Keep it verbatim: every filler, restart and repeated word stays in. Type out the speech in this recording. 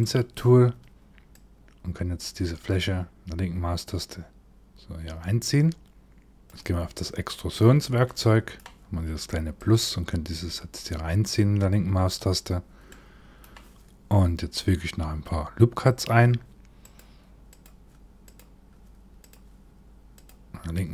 Insert Tool und kann jetzt diese Fläche in der linken Maustaste so hier reinziehen. Jetzt gehen wir auf das Extrusionswerkzeug, haben wir dieses kleine Plus und können dieses jetzt hier reinziehen in der linken Maustaste. Und jetzt füge ich noch ein paar Loop Cuts ein. In der linken